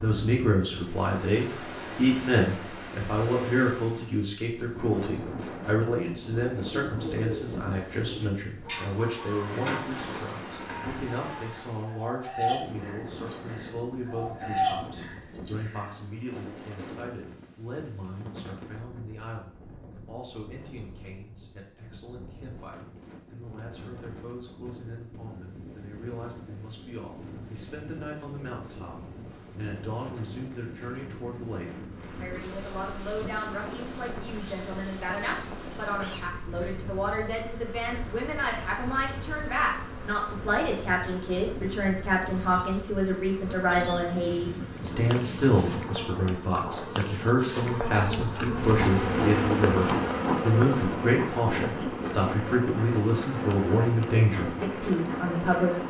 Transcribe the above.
"Those negroes," replied they, "eat men. And by what miracle did you escape their cruelty?" I related to them the circumstances I have just mentioned, at which they were wonderfully surprised. Looking up, they saw a large bald eagle circling slowly above the tree tops. Running Fox immediately became excited. Lead mines are found in the island, also Indian canes and excellent campfire. Then the lads heard their foes closing in upon them, and they realized that they must be off. They spent the night on the mountain top, and at dawn resumed their journey toward the lake. Pirating with a lot of low-down ruffians like you, gentlemen, is bad enough. But on a craft loaded to the water's edge with advanced women, I've half a mind to turn back. Not the slightest, Captain Kidd, returned Captain Hawkins, who was a recent arrival in Hades. "Stand still," whispered Running Fox, as they heard someone passing through the bushes at the edge of the river. They moved with great caution, stopping frequently to listen for a warning of danger. "Peace on the public square.